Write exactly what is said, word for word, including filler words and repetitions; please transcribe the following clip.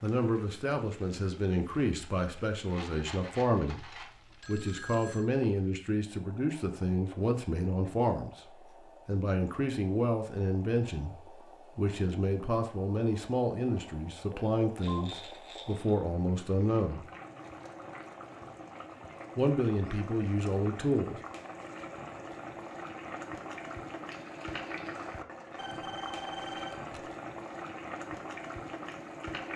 the number of establishments has been increased by specialization of farming, which has called for many industries to produce the things once made on farms, and by increasing wealth and invention, which has made possible many small industries supplying things before almost unknown. One billion people use only tools.